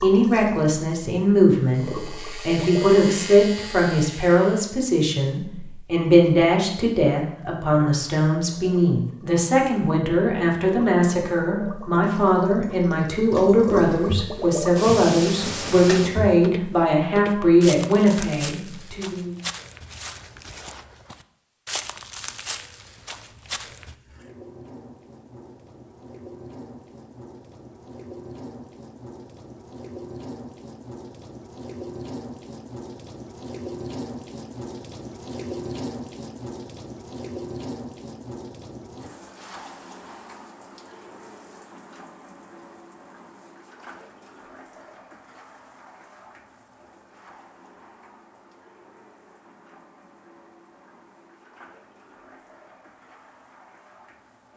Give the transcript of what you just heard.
any recklessness in movement, and he would have slipped from his perilous position and been dashed to death upon the stones beneath. The second winter after the massacre, my father and my 2 older brothers, with several others, were betrayed by a half-breed at Winnipeg to the